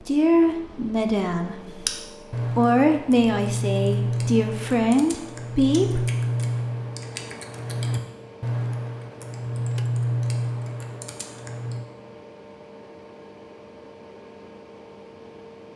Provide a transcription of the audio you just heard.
Dear Madame, or may I say, dear friend, Beep?